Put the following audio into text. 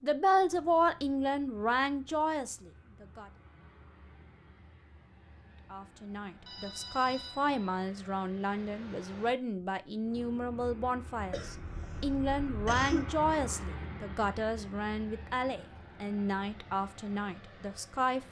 The bells of all England rang joyously. The garden. After night, the sky 5 miles round London was reddened by innumerable bonfires. England rang joyously. The gutters ran with allay, and night after night, the sky